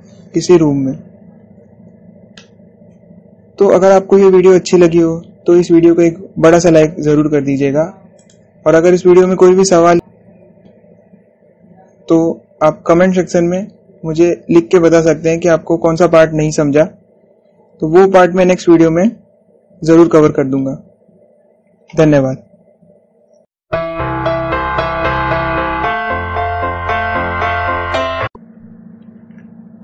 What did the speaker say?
किसी रूम में। तो अगर आपको ये वीडियो अच्छी लगी हो तो इस वीडियो को एक बड़ा सा लाइक ज़रूर कर दीजिएगा, और अगर इस वीडियो में कोई भी सवाल तो आप कमेंट सेक्शन में मुझे लिख के बता सकते हैं कि आपको कौन सा पार्ट नहीं समझा, तो वो पार्ट मैं नेक्स्ट वीडियो में ज़रूर कवर कर दूंगा। धन्यवाद।